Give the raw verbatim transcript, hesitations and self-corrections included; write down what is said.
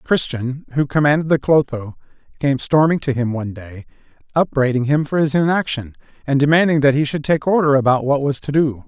Christian, who commanded the Clotho, came storming to him one day, upbraiding him for his inaction, and demanding that he should take order about what was to do.